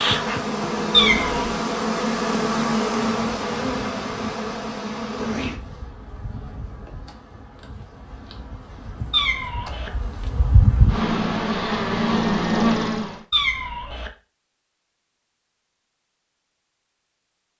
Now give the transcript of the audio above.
(no speech)